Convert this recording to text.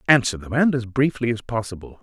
Answer them, and as briefly as possible.